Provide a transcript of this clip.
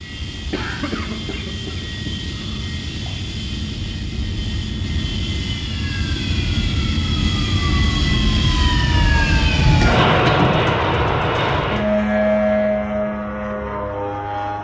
(no speech)